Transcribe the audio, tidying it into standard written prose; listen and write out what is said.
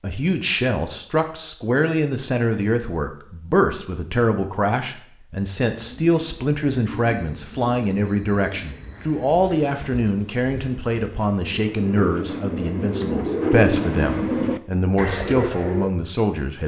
A huge shell, struck squarely in the center of the earthwork, burst with a terrible crash and sent steel splinters and fragments flying in every direction. Through all the afternoon, Carrington played upon the shaken nerves of the Invincibles. Best for them, and the more skillful among the soldiers had